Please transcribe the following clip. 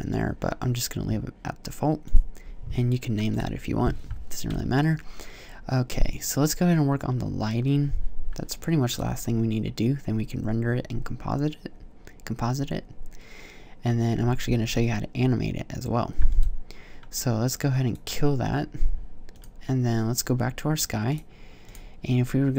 in there, but I'm just going to leave it at default, and you can name that if you want. Doesn't really matter. Okay, so let's go ahead and work on the lighting. That's pretty much the last thing we need to do. Then we can render it and composite it. And then I'm actually going to show you how to animate it as well. So let's go ahead and kill that. And then let's go back to our sky. And if we were